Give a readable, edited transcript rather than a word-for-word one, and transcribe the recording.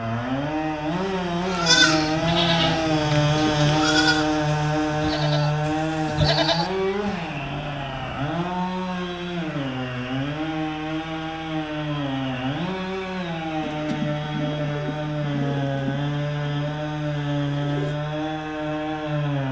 (no speech)